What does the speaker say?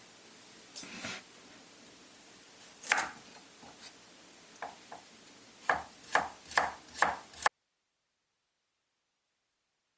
(no speech)